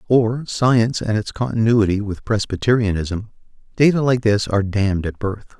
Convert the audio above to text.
or science and its continuity with Presbyterianism, data like this are damned at birth.